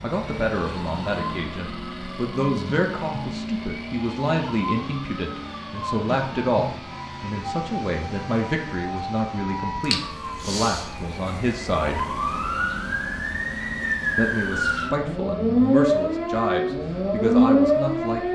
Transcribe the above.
I got the better of him on that occasion, but though Zverkov was stupid, he was lively and impudent, and so laughed it off, and in such a way that my victory was not really complete. The laugh was on his side. Met me with spiteful and merciless jibes, because I was not like